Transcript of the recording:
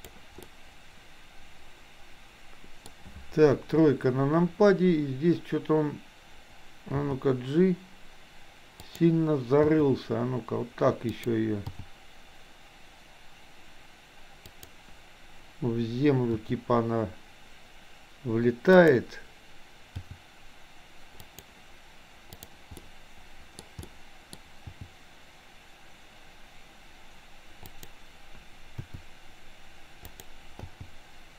Так, тройка на нампаде. И здесь что-то он... А ну-ка, G сильно зарылся. А ну-ка, вот так еще ее в землю типа она влетает.